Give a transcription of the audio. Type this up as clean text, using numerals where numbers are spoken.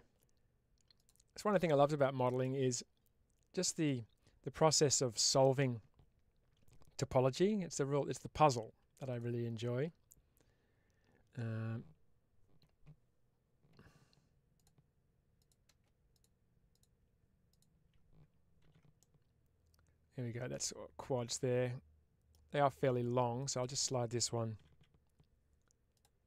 It's one of the things I loved about modeling is just the process of solving topology. It's the puzzle that I really enjoy. There we go, that's quads there. They are fairly long, so I'll just slide this one